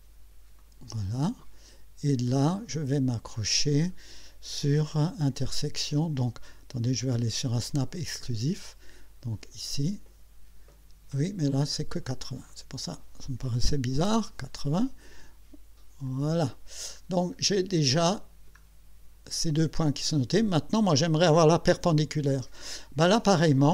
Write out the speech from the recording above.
Voilà. Et là, je vais m'accrocher sur intersection. Donc, attendez, je vais aller sur un snap exclusif. Donc ici, oui, mais là, c'est que 80. C'est pour ça, ça me paraissait bizarre, 80. Voilà. Donc, j'ai déjà ces deux points qui sont notés. Maintenant, moi, j'aimerais avoir la perpendiculaire. Ben là, pareillement,